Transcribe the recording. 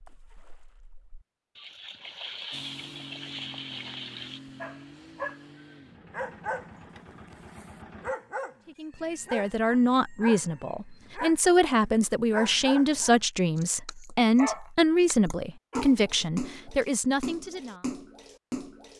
Taking place there that are not reasonable. And so it happens that we are ashamed of such dreams, and, unreasonably, conviction. There is nothing to deny.